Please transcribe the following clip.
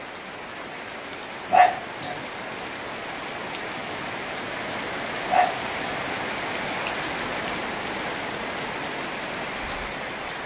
(no speech)